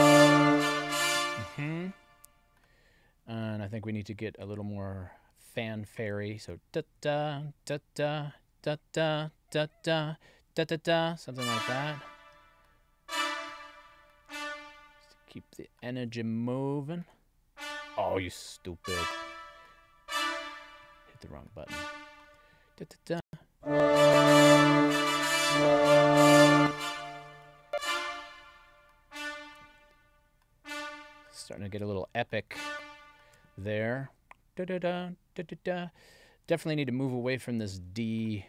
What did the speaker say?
And I think we need to get a little more fanfare. So da da da da da da da da da da da, something like that. Just to keep the energy moving. Oh, you stupid! Hit the wrong button. Da da da. Starting to get a little epic there. Da da da da da da. Definitely need to move away from this D